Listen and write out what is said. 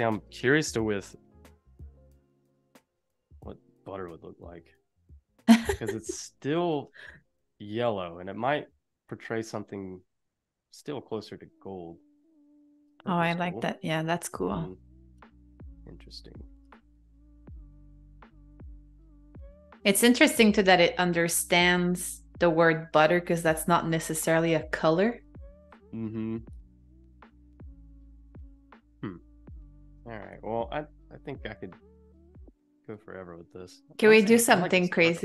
I'm curious to with what butter would look like, because it's still yellow and it might portray something still closer to gold. Oh, I like that. Yeah, that's cool. Interesting. It's interesting too that it understands the word butter, because that's not necessarily a color. All right. Well, I think I could go forever with this. Can we do something crazy?